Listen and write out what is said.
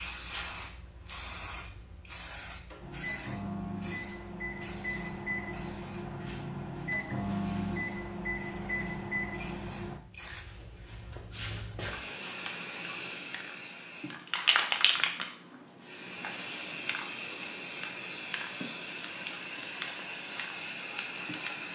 (no speech)